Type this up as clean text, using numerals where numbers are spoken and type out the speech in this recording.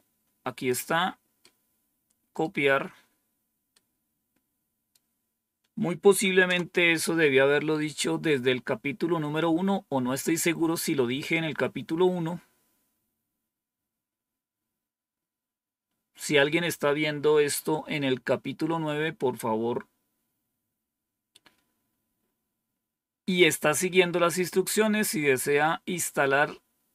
Aquí está. Copiar. Muy posiblemente eso debía haberlo dicho desde el capítulo número 1, o no estoy seguro si lo dije en el capítulo 1. Si alguien está viendo esto en el capítulo 9, por favor, y está siguiendo las instrucciones y desea instalar